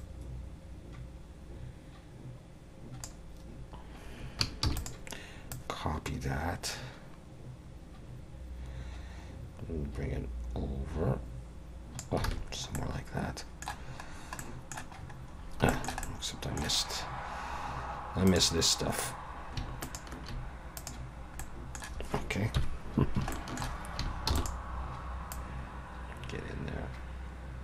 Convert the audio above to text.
Copy that. And bring it over. Oh, somewhere like that. Except I missed this stuff. Okay. Get in there.